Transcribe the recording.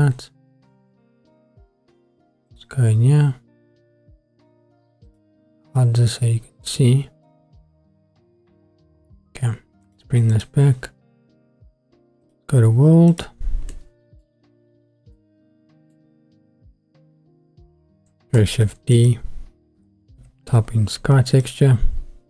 Kayaknya ada, so you can see. Okay, let's bring this back. Go to world. Go Shift D. Type in sky texture.